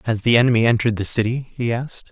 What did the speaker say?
"Has the enemy entered the city?" he asked.